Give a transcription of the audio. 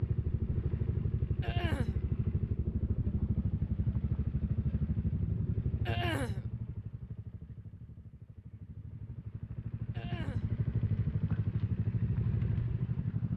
(no speech)